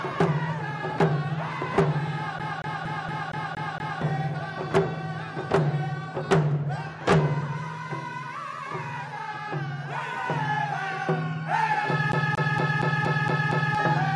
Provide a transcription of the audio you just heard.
(no speech)